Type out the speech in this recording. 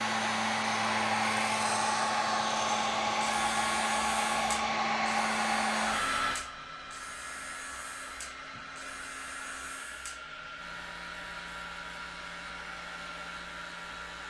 (no speech)